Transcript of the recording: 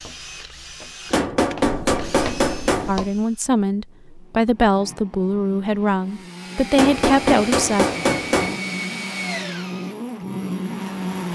Arden was summoned by the bells the Boolooroo had rung, but they had kept out of sight.